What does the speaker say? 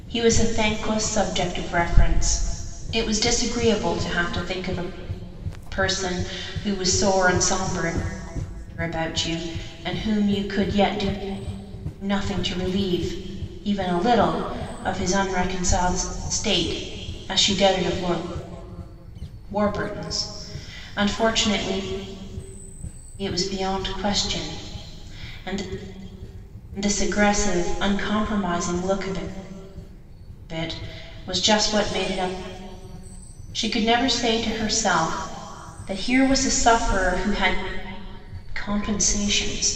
He was a thankless subject of reference. It was disagreeable to have to think of a person who was sore and somber about you, and whom you could yet do nothing to relieve, even a little, of his unreconciled state, as she doubted of Lord Warburton's. Unfortunately, it was beyond question, and this aggressive, uncompromising look of it was just what made it up. She could never say to herself that here was a sufferer who had compensations,